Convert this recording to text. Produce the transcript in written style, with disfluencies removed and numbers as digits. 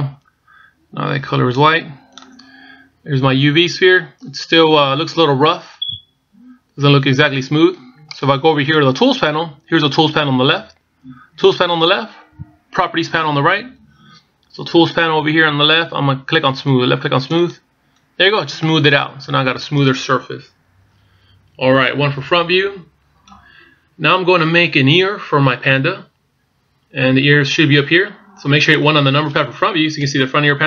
Now that color is white. There's my UV sphere. It still looks a little rough. Doesn't look exactly smooth. So if I go over here to the tools panel, here's the tools panel on the left. Tools panel on the left. Properties panel on the right. So tools panel over here on the left. I'm going to click on smooth. Left click on smooth. There you go. Just smooth it out. So now I got a smoother surface. Alright, one for front view. Now I'm going to make an ear for my panda. And the ears should be up here. So make sure you hit 1 on the number pad for front view so you can see the front of your panda.